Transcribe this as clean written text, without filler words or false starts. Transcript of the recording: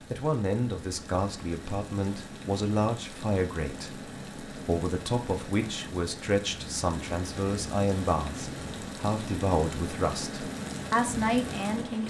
At one end of this ghastly apartment was a large fire grate, over the top of which were stretched some transverse iron bars, half devoured with rust. Last night Anne came